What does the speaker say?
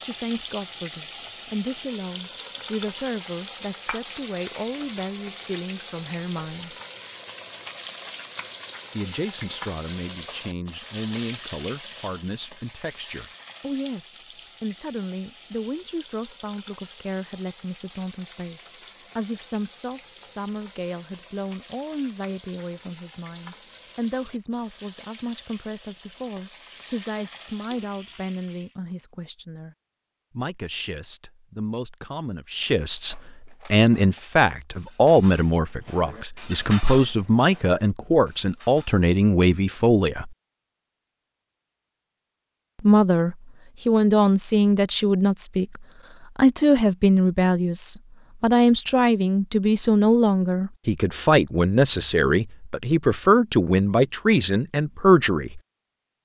He thanked God for this, and this alone, with a fervor that swept away all rebellious feelings from her mind. The adjacent strata may be changed only in color, hardness, and texture. Oh yes, and suddenly the wintry frost-bound look of care had left Mr. Thornton's face, as if some soft summer gale had blown all anxiety away from his mind, and though his mouth was as much compressed as before, his eyes smiled out benignly on his questioner. Mica schist, the most common of schists, and in fact of all metamorphic rocks, is composed of mica and quartz in alternating wavy folia. Mother, he went on, seeing that she would not speak, I too have been rebellious, but I am striving to be so no longer. He could fight when necessary, but he preferred to win by treason and perjury.